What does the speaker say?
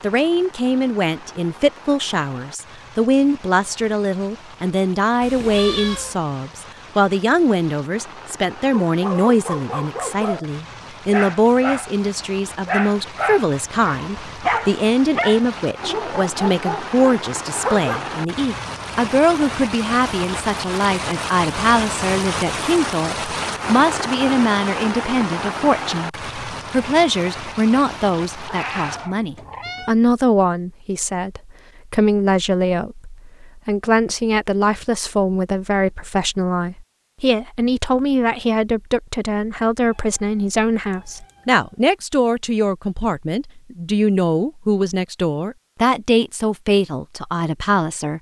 The rain came and went in fitful showers. The wind blustered a little and then died away in sobs, while the young Wendovers spent their morning noisily and excitedly, in laborious industries of the most frivolous kind, the end and aim of which was to make a gorgeous display in the evening. A girl who could be happy in such a life as Ida Palliser lived at Kingthorpe must be in a manner independent of fortune. Her pleasures were not those that cost money. "Another one," he said, coming leisurely up, and glancing at the lifeless form with a very professional eye. "Here, and he told me that he had abducted her and held her a prisoner in his own house." "Now, next door to your compartment, do you know who was next door?" That date so fatal to Ida Palliser